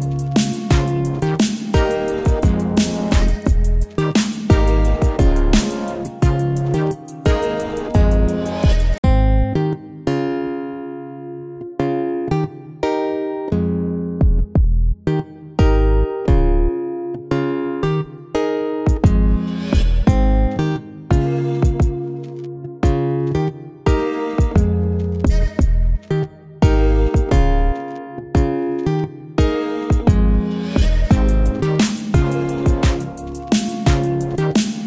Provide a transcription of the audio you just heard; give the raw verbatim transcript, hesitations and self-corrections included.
(no speech)